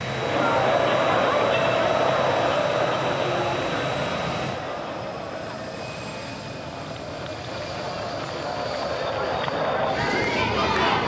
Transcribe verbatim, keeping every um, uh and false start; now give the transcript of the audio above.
(no speech)